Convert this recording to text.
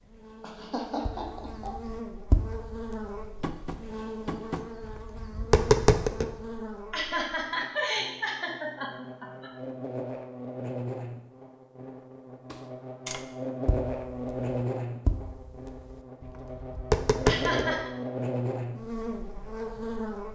(no speech)